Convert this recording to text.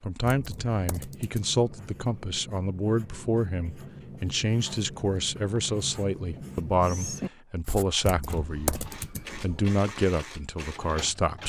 From time to time, he consulted the compass on the board before him and changed his course ever so slightly at the bottom and pull a sack over you. And do not get up until the car stops.